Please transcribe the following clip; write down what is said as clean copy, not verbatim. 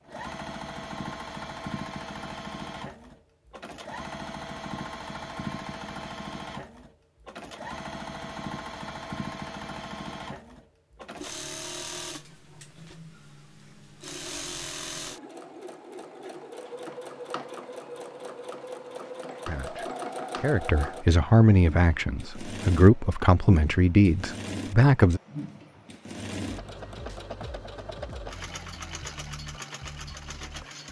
Character is a harmony of actions, a group of complementary deeds. Back of the